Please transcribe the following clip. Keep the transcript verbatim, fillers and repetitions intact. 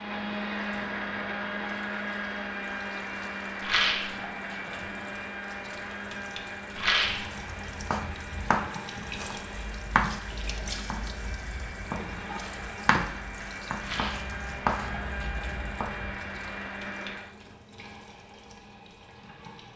(no speech)